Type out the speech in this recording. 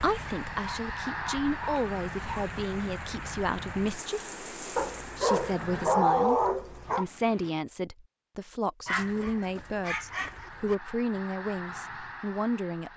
I think I shall keep Jean always if her being here keeps you out of mischief," she said with a smile. And Sandy answered, "The flocks of newly made birds, who were preening their wings and wondering at